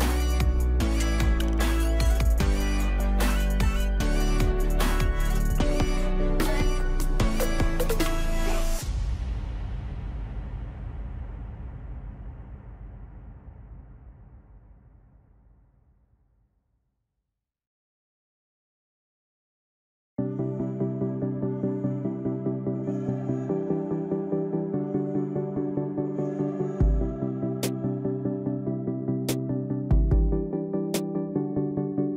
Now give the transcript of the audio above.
(no speech)